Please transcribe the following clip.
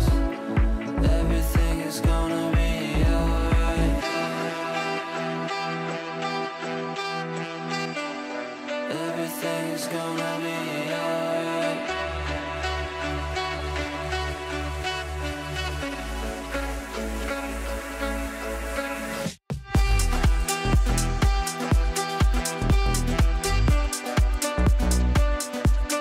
everything is gonna be alright. Everything is gonna be alright.